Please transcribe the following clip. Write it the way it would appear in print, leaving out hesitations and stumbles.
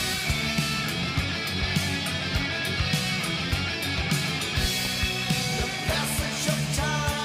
(no speech)